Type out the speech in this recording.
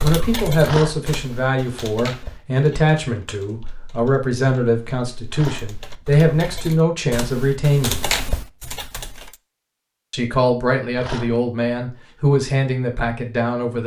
When a people have no sufficient value for and attachment to a representative constitution, they have next to no chance of retaining it. She called brightly up to the old man, who was handing the packet down over the